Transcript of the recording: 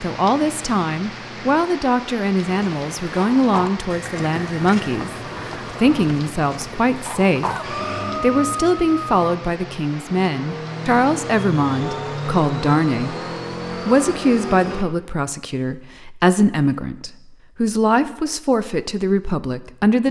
So all this time, while the doctor and his animals were going along towards the land of the monkeys, thinking themselves quite safe, they were still being followed by the king's men. Charles Evrémonde, called Darnay, was accused by the public prosecutor as an emigrant, whose life was forfeit to the Republic under the